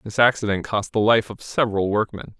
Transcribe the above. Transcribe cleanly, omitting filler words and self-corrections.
This accident cost the life of several workmen.